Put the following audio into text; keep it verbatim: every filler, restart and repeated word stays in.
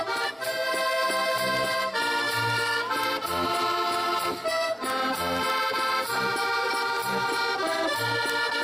(no speech)